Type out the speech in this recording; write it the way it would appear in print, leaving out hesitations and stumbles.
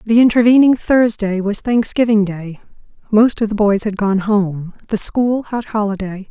The intervening Thursday was Thanksgiving Day. Most of the boys had gone home. The school had holiday.